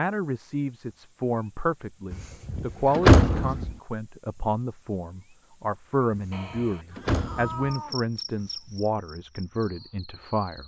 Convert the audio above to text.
matter receives its form perfectly, the qualities consequent upon the form are firm and enduring, as when, for instance, water is converted into fire.